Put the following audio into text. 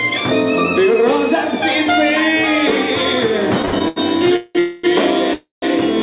(no speech)